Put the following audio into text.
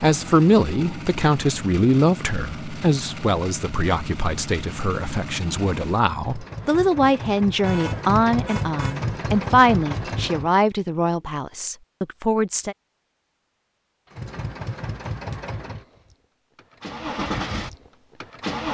As for Milly, the Countess really loved her, as well as the preoccupied state of her affections would allow. The little white hen journeyed on, and finally she arrived at the royal palace. Looked forward to...